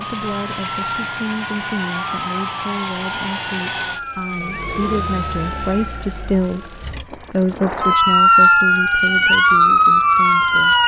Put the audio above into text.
the blood of 50 kings and queens that made soul red and sweet, aye, sweet as nectar, thrice distilled, those lips which now so freely paid their dues in coined bliss.